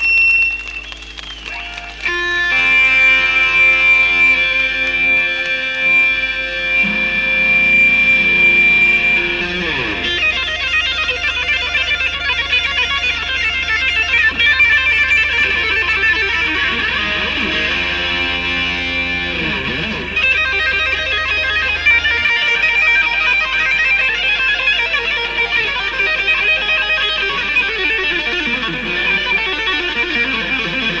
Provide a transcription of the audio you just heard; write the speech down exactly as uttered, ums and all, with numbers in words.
(no speech)